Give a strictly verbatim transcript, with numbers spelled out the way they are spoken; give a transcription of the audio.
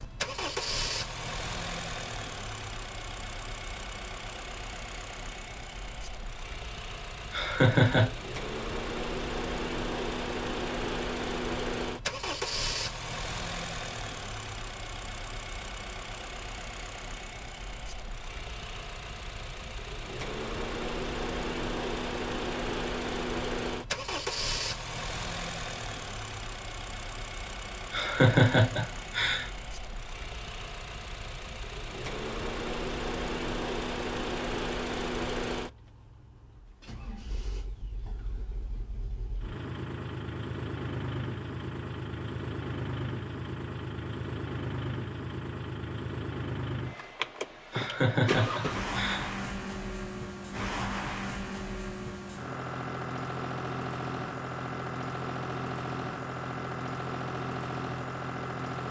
(no speech)